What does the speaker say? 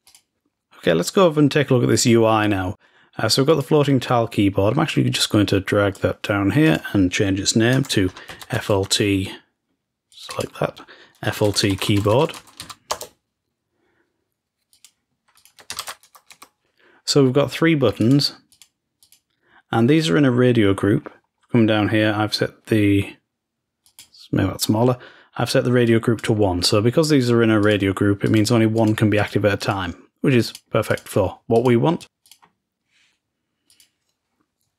Okay, let's go over and take a look at this UI now. So we've got the floating tile keyboard. I'm actually just going to drag that down here and change its name to FLT, just like that, FLT keyboard. So we've got 3 buttons, and these are in a radio group. Come down here, I've set the, make that smaller, I've set the radio group to 1. So because these are in a radio group, it means only 1 can be active at a time, which is perfect for what we want.